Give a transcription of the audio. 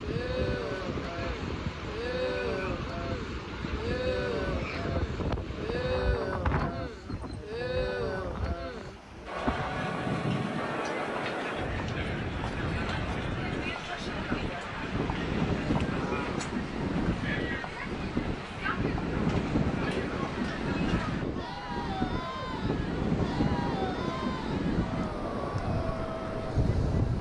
(no speech)